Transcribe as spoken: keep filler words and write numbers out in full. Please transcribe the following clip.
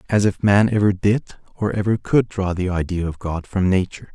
as if man ever did or ever could draw the idea of God from nature.